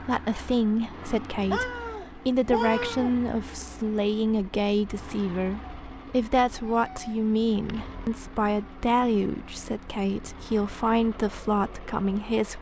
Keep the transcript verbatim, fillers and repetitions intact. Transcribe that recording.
"Like a thing," said Kate, in the direction of slaying a gay deceiver. "If that's what you mean." "By a deluge," said Kate. "He'll find the flood coming his